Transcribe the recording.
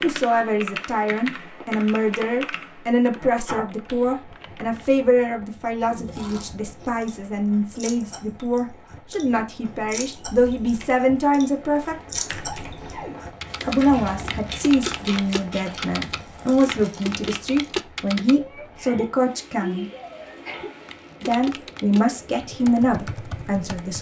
Whosoever is a tyrant, and a murderer, and an oppressor of the poor, and a favourer of the philosophy which despises and enslaves the poor, should not he perish, though he be 7 times a prefect?" Abu Nowas had ceased being a dead man, and was looking to the street, when he saw the coach coming. "Then we must get him another," answered the